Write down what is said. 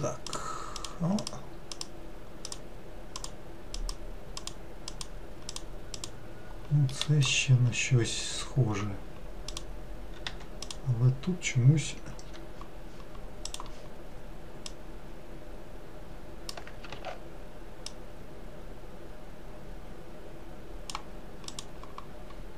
Так. О. Ну, це ще на щось схоже. Але тут чомусь